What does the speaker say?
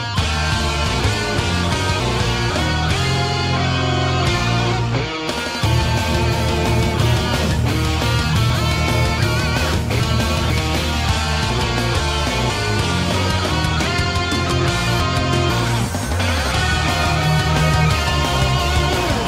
(no speech)